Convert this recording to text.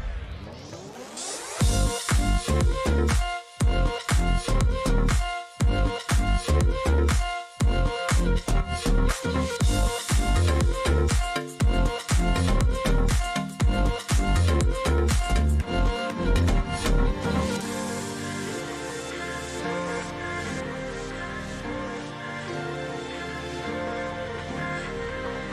(no speech)